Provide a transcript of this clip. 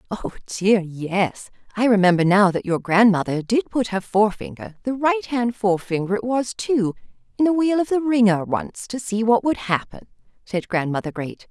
Oh dear, yes. I remember now that your grandmother did put her forefinger, the right-hand forefinger it was too, in the wheel of the wringer once to see what would happen, said Grandmother Great.